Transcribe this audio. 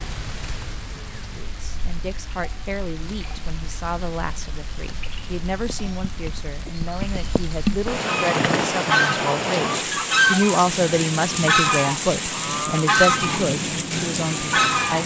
and Dick's heart fairly leaped when he saw the last of the three. He had never seen one fiercer, and knowing that he had little to dread from the supplements of old age, he knew also that he must make his way on foot, and as best he could, to his own people, as